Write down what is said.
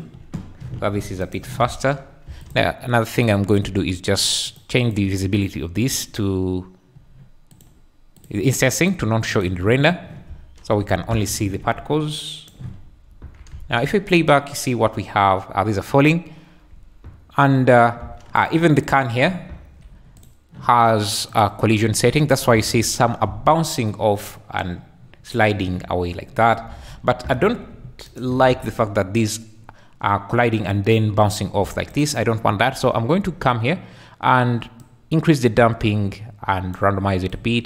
So this is a bit faster. Now, another thing I'm going to do is just change the visibility of this to instance sync to not show in the render, so we can only see the particles. Now, if we play back, you see what we have. These are falling, and even the can here has a collision setting. That's why you see some are bouncing off and sliding away like that. But I don't like the fact that these are colliding and then bouncing off like this. I don't want that. So I'm going to come here and increase the damping and randomize it a bit.